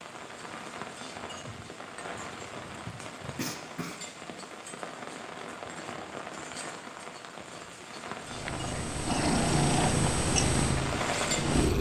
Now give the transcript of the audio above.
(no speech)